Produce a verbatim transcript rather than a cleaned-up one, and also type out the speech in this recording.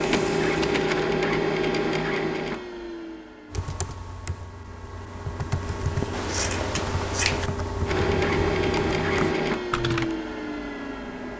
(no speech)